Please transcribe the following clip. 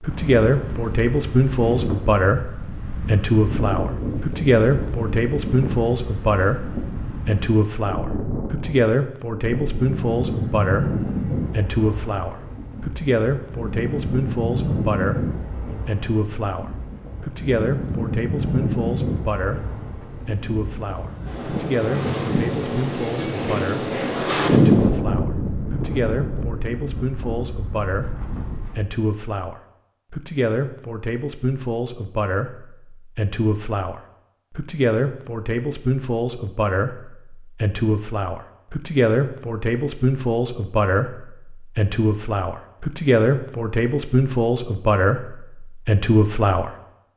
Cook together 4 tablespoonfuls of butter and 2 of flour. Cook together 4 tablespoonfuls of butter and 2 of flour. Cook together 4 tablespoonfuls of butter and 2 of flour. Cook together 4 tablespoonfuls of butter and 2 of flour. Cook together 4 tablespoonfuls of butter and 2 of flour. Cook together 4 tablespoonfuls of butter and 2 of flour. Cook together 4 tablespoonfuls of butter and 2 of flour. Cook together 4 tablespoonfuls of butter and 2 of flour. Cook together 4 tablespoonfuls of butter and 2 of flour. Cook together 4 tablespoonfuls of butter and 2 of flour. Cook together 4 tablespoonfuls of butter and 2 of flour.